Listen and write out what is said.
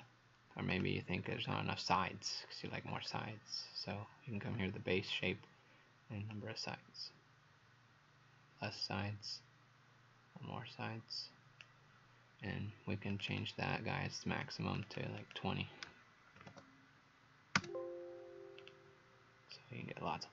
Or maybe you think there's not enough sides because you like more sides. So you can come here to the base shape and number of sides. Less sides, more sides. And we can change that guy's maximum to like 20. So you can get lots of